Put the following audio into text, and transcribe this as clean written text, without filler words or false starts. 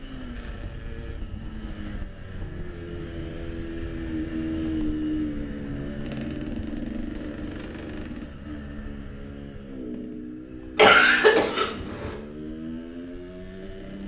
(no speech)